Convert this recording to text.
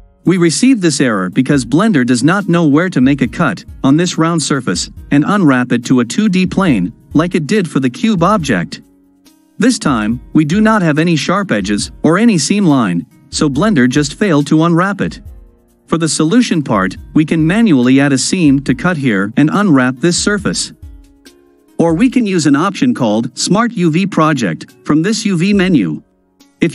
We received this error because Blender does not know where to make a cut on this round surface and unwrap it to a 2D plane, like it did for the cube object. This time, we do not have any sharp edges or any seam line, so Blender just failed to unwrap it. For the solution part, we can manually add a seam to cut here and unwrap this surface. Or we can use an option called Smart UV Project from this UV menu.